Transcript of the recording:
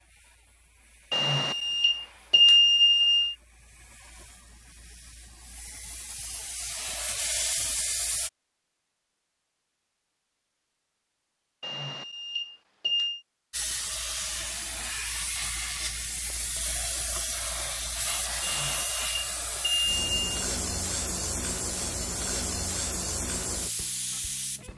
(no speech)